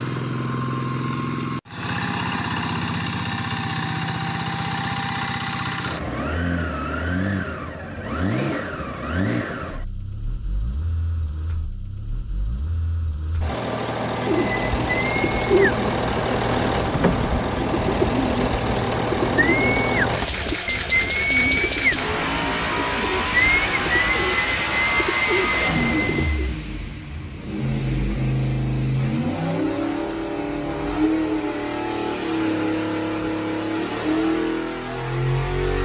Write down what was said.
(no speech)